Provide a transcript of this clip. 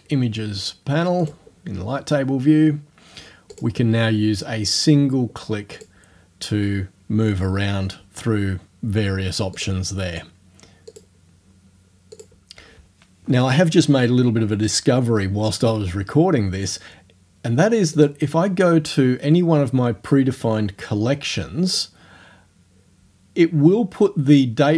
Images panel in the light table view. We can now use a single click to move around through various options there. Now I have just made a little bit of a discovery whilst I was recording this, and that is that if I go to any one of my predefined collections, it will put the date